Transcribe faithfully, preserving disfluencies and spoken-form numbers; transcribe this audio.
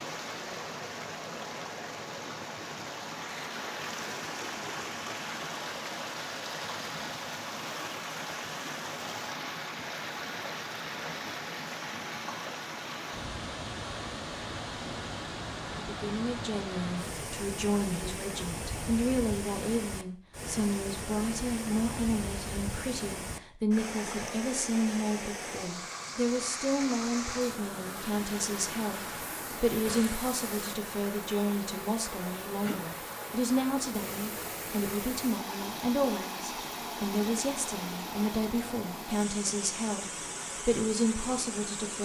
Beginning of January to rejoin his regiment, and really that evening Sonia was brighter, more animated and prettier than Nicholas had ever seen her before. There was still no improvement in the Countess's health, but it was impossible to defer the journey to Moscow any longer. It is now today, and it will be tomorrow, and always, and there was yesterday, and the day before, Countess's health, but it was impossible to defer